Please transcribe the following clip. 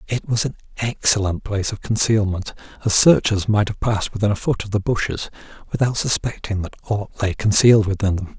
It was an excellent place of concealment, as searchers might have passed within a foot of the bushes without suspecting that aught lay concealed within them.